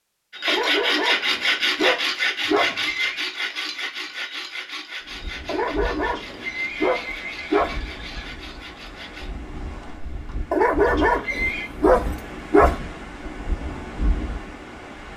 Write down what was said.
(no speech)